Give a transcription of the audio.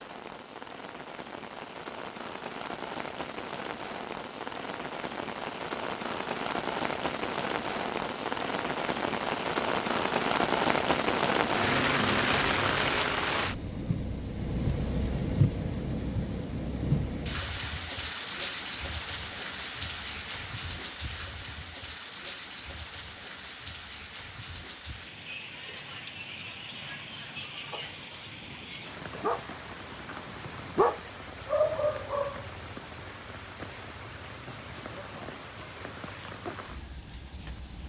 (no speech)